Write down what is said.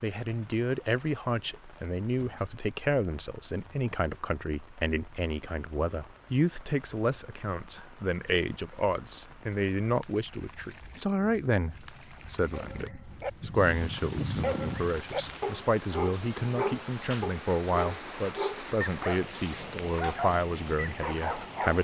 They had endured every hardship, and they knew how to take care of themselves in any kind of country and in any kind of weather. Youth takes less account than age of odds, and they did not wish to retreat. "It's all right then," said Langdon, squaring his shoulders and looking ferocious. Despite his will, he could not keep from trembling for a while, but presently it ceased, although the fire was growing heavier. Habit